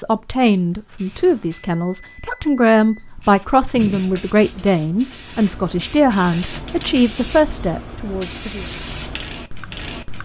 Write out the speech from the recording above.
obtained from 2 of these kennels, Captain Graham, by crossing them with the Great Dane and Scottish Deerhound, achieved the first step towards producing.